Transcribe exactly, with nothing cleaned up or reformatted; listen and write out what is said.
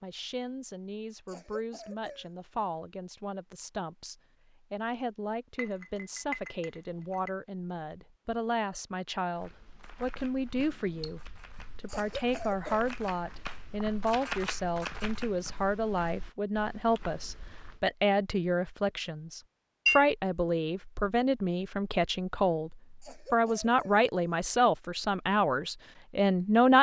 My shins and knees were bruised much in the fall against one of the stumps, and I had like to have been suffocated in water and mud. But alas, my child, what can we do for you? To partake our hard lot and involve yourself into as hard a life would not help us, but add to your afflictions. Fright, I believe, prevented me from catching cold, for I was not rightly myself for some hours, and know not